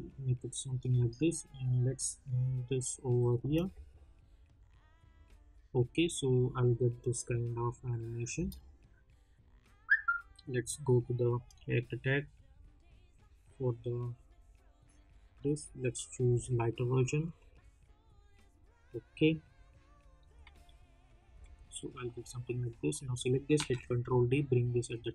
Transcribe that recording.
make it something like this, and let's move this over here. Okay, so I'll get this kind of animation. Let's go to the character tag. For this, let's choose lighter version. Okay, so I'll get something like this. Now select this, hit Ctrl D, bring this at the